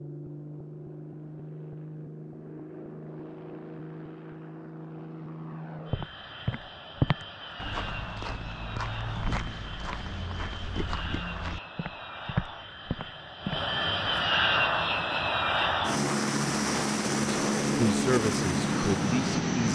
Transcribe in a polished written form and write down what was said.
Services could lease